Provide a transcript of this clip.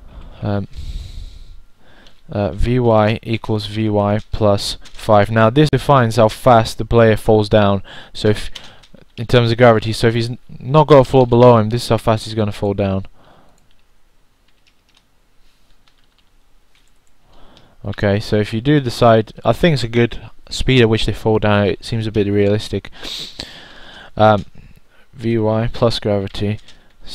Vy equals Vy plus 5. Now this defines how fast the player falls down. So if in terms of gravity, so if he's not got a floor below him, this is how fast he's going to fall down. Okay, so if you do decide, I think it's a good speed at which they fall down. It seems a bit realistic. Vy plus gravity